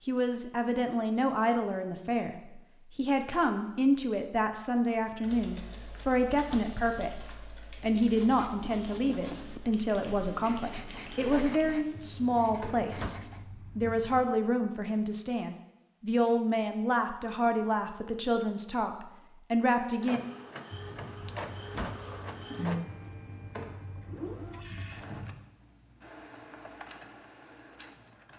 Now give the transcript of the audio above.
He was evidently no idler in the fair. He had come into it that Sunday afternoon for a definite purpose, and he did not intend to leave it until it was accomplished. It was a very small place. There was hardly room for him to stand. The old man laughed a hearty laugh at the children's talk, and rapped again.